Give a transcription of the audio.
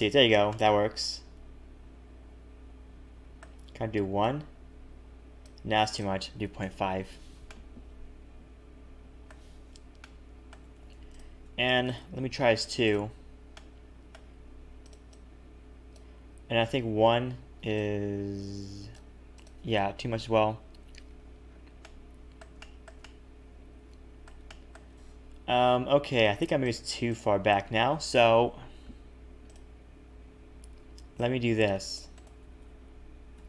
See, there you go. That works. Can I do 1? No, that's too much. Do 0.5. And let me try as 2. And I think 1 is, yeah, too much as well. Okay, I think I moved too far back now, so let me do this.